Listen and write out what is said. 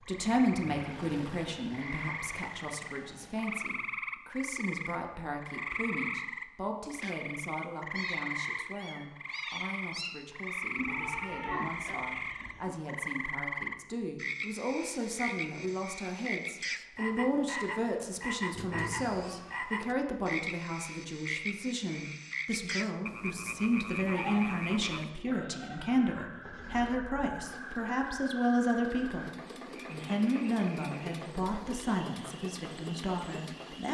Determined to make a good impression and perhaps catch Osterbridge's fancy, Chris, in his bright parakeet plumage, bobbed his head and sidled up and down the ship's rail, eyeing Osterbridge Horsey with his head on one side, as he had seen parakeets do. It was all so sudden that we lost our heads, and in order to divert suspicions from ourselves, we carried the body to the house of a Jewish physician. This girl, who seemed the very incarnation of purity and candor, had her price, perhaps as well as other people. And Henry Dunbar had bought the silence of his victim's daughter.